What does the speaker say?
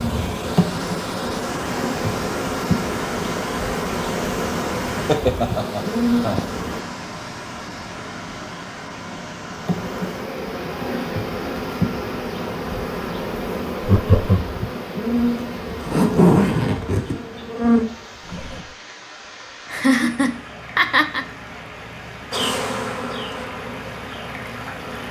(no speech)